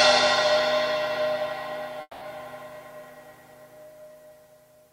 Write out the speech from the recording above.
(no speech)